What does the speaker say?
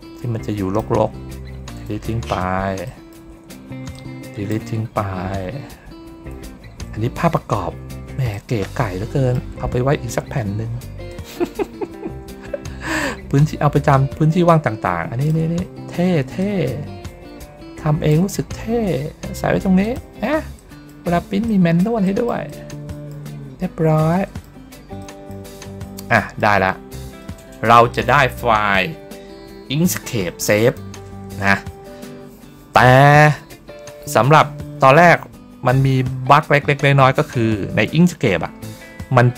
ที่มันจะอยู่รกๆdeleteทิ้งไปdeleteทิ้งไปอันนี้ภาพประกอบแหมเก๋ไก่เหลือเกินเอาไปไว้อีกสักแผ่นหนึ่ง พื้นที่เอาไปจำพื้นที่ว่างต่างๆอันนี้นี่เท่ทำเองรู้สึกเท่ใส่ไว้ตรงนี้นะเวลาปริ้นมีแมนนวลให้ด้วยเรียบร้อยได้ละเราจะได้ไฟล์ Inkscape Save นะแต่สำหรับตอนแรกมันมีบั๊กเล็กๆน้อยๆก็คือใน Inkscape มัน